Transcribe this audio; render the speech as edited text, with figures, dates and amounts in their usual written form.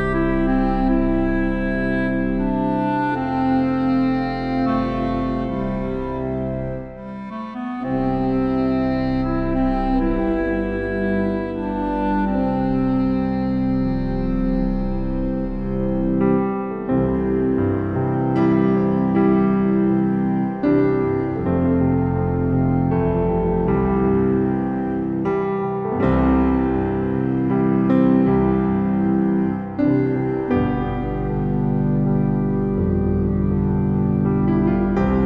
(no speech)